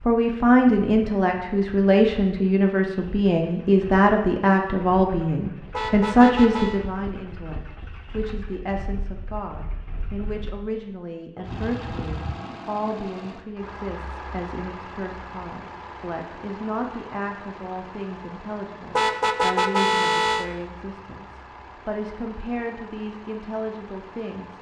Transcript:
For we find an intellect whose relation to universal being is that of the act of all being, and such is the divine intellect, which is the essence of God, in which originally and firstly all being pre-exists as in its first cause. Intellect is not the act of all things intelligible by reason of its very existence, but is compared to these intelligible things